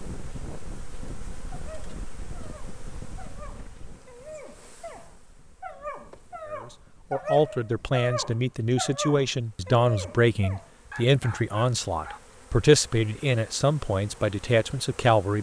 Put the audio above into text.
Or altered their plans to meet the new situation. As dawn was breaking, the infantry onslaught, participated in at some points by detachments of cavalry